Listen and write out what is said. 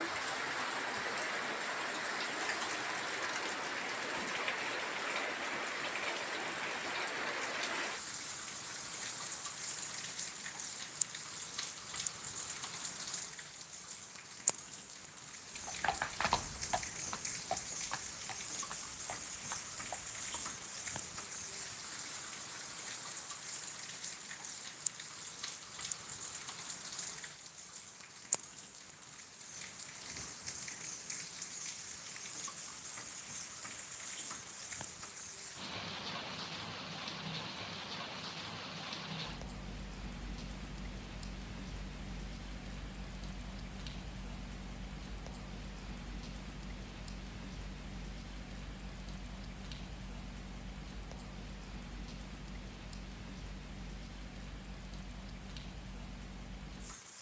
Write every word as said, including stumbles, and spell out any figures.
(no speech)